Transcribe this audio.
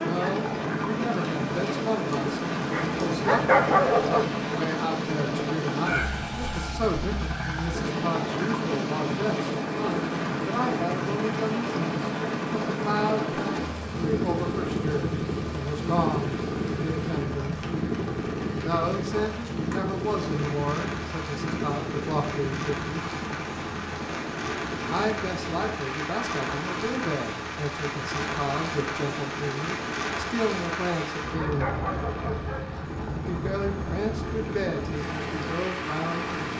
We have an invincible muscle for stuff. They have to be the most. This was so different from Mrs. Clark's usual largesse of fun that I thought of only uneasiness. But the cloud passed over her spirit and was gone in anger. No, Sandy never was in war, such as he thought with lofty indifference. "I guess likely the best of 'em are blueberry," answered Mrs. Todd with gentle humor, stealing a glance at Gideon. He fairly pranced with gaiety as he rode round